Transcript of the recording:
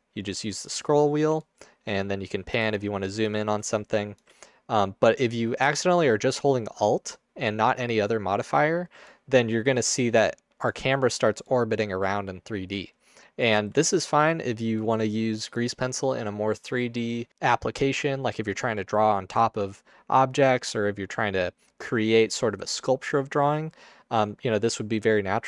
you just use the scroll wheel, and then you can pan if you want to zoom in on something. But if you accidentally are just holding Alt and not any other modifier, then you're going to see that our camera starts orbiting around in 3D. And this is fine if you want to use Grease Pencil in a more 3D application, like if you're trying to draw on top of objects, or if you're trying to create sort of a sculpture of drawing. You know, this would be very natural.